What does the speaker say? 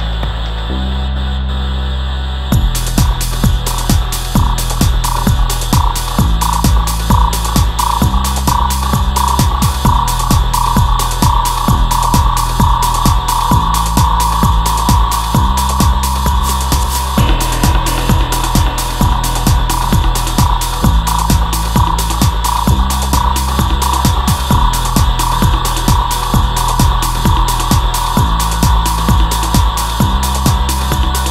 (no speech)